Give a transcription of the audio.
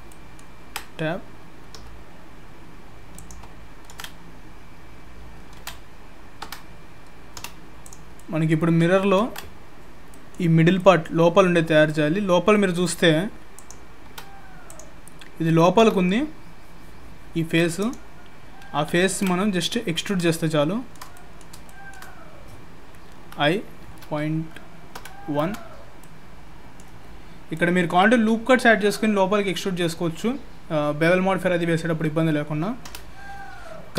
tab, మనకి ఇప్పుడు మిర్రర్లో ఈ మిడిల్ పార్ట్ లోపల ఉండే తయారు చేయాలి. లోపల మీరు చూస్తే ఇది లోపలకు ఉంది ఈ ఫేస్, ఆ ఫేస్ మనం జస్ట్ ఎక్స్ట్రూడ్ చేస్తే చాలు. I.1 ఇక్కడ మీరు కావాలంటే లూప్ కట్స్ యాడ్ చేసుకుని లోపలికి ఎక్స్ట్రూడ్ చేసుకోవచ్చు, బెవెల్ మోడిఫైయర్ అది వేసేటప్పుడు ఇబ్బంది లేకుండా.